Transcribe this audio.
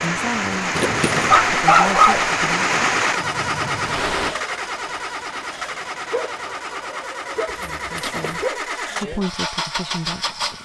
He pointed to the fishing boat.